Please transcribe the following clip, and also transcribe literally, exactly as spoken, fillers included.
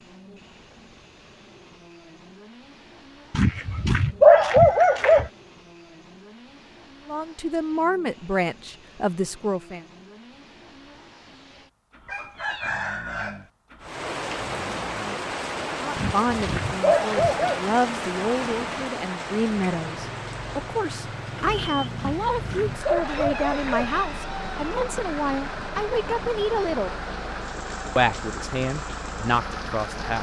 Belong to the marmot branch of the squirrel family. Not fond of the green forest, but loves the old orchard and the green meadows. Of course, I have a lot of fruit stored away down in my house, and once in a while, I wake up and eat a little. Whack with his hand, knocked it across the house.